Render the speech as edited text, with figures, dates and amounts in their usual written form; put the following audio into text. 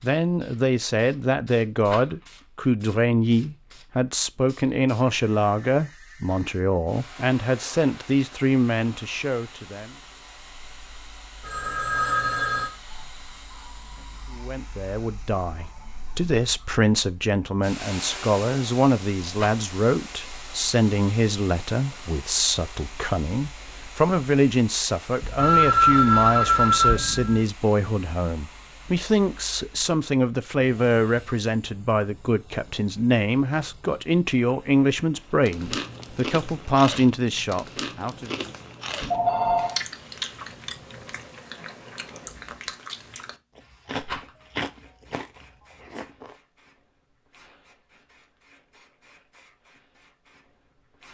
Then they said that their god, Cudraigny, had spoken in Hochelaga, Montreal, and had sent these 3 men to show to them. Who went there would die. To this prince of gentlemen and scholars one of these lads wrote, sending his letter, with subtle cunning, from a village in Suffolk, only a few miles from Sir Sidney's boyhood home. Methinks something of the flavour represented by the good captain's name hath got into your Englishman's brain. The couple passed into this shop, out of it.